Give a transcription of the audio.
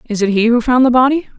Is it he who found the body?